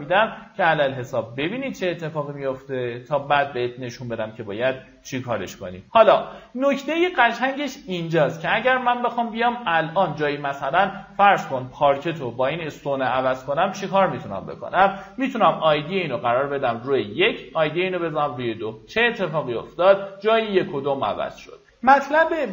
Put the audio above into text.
میدم که علل حساب ببینید چه اتفاقی میفته تا بعد بهت نشون بدم که باید چی کارش کنیم. حالا نکته قشنگش اینجاست که اگر من بخوام بیام الان جایی مثلا فرض کن پارکت رو با این استون عوض کنم چی کار میتونم بکنم؟ میتونم آیدی اینو قرار بدم روی 1، آیدی اینو بذارم روی 2. چه اتفاقی افتاد؟ جای 1 و 2 عوض شد. مطلب